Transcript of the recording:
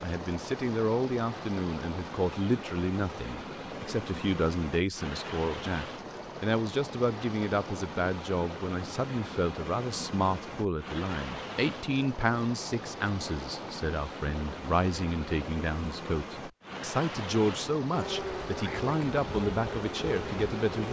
I had been sitting there all the afternoon and had caught literally nothing, except a few dozen dace and a score of jack, and I was just about giving it up as a bad job when I suddenly felt a rather smart pull at the line. 18 pounds 6 ounces, said our friend, rising and taking down his coat. Excited George so much that he climbed up on the back of a chair to get a better view.